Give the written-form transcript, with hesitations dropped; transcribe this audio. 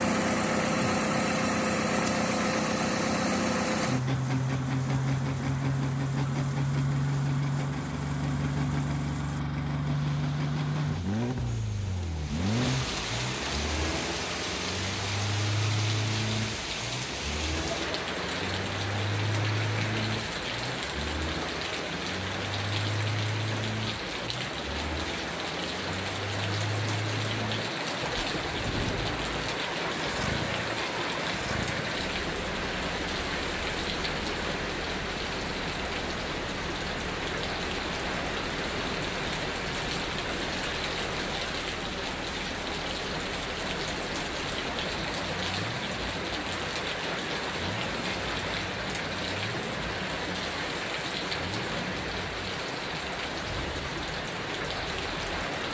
(no speech)